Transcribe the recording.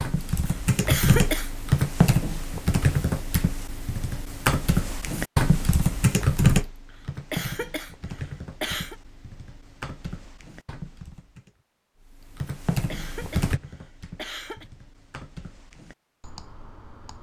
(no speech)